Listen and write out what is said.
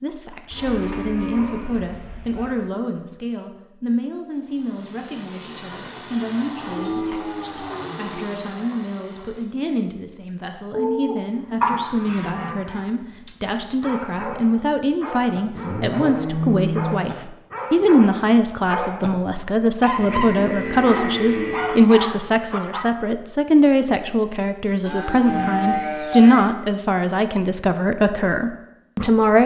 This fact shows that in the Amphipoda, an order low in the scale, the males and females recognize each other and are mutually attached. After a time, the male was put again into the same vessel, and he then, after swimming about for a time, dashed into the craft and without any fighting, at once took away his wife. Even in the highest class of the mollusca, the cephalopoda or cuttlefishes, in which the sexes are separate, secondary sexual characters of the present kind do not, as far as I can discover, occur. Tomorrow